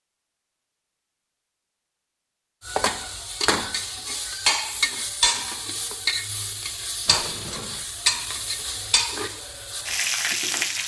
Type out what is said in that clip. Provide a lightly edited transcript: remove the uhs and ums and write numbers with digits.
(no speech)